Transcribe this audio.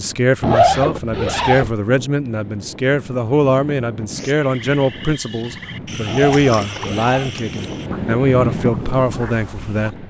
Scared for myself, and I've been scared for the regiment, and I've been scared for the whole army, and I've been scared on general principles, but here we are, alive and kicking, and we ought to feel powerful thankful for that.